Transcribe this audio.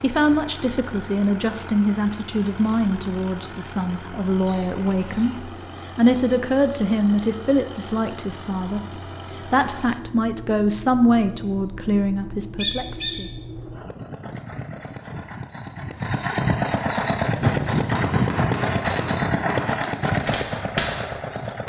He found much difficulty in adjusting his attitude of mind towards the son of a lawyer at Wakem, and it had occurred to him that if Philip disliked his father, that fact might go some way toward clearing up his perplexity.